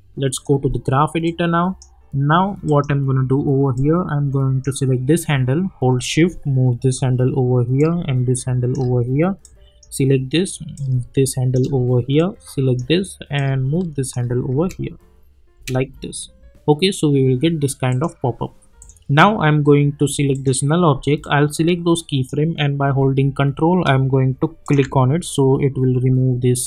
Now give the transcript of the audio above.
Let's go to the graph editor now. Now what I'm going to do over here, I'm going to select this handle, hold shift, move this handle over here and this handle over here, select this handle over here, select this and move this handle over here like this. Okay, so we will get this kind of pop-up. Now I'm going to select this null object. I'll select those keyframe and by holding Ctrl I'm going to click on it, so it will remove this